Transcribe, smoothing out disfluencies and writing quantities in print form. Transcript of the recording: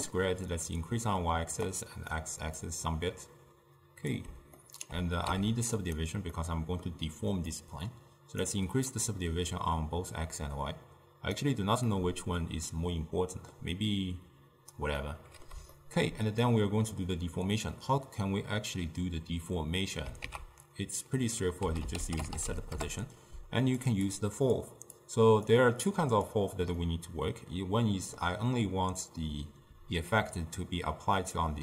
squared. Let's increase on y-axis and x-axis some bit. Okay, and I need the subdivision because I'm going to deform this plane. So let's increase the subdivision on both x and y. I actually do not know which one is more important. Maybe whatever. Okay, and then we are going to do the deformation. How can we actually do the deformation? It's pretty straightforward. You just use the set position, and you can use the fourth. So there are two kinds of fourth that we need to work. One is I only want the effect to be applied on the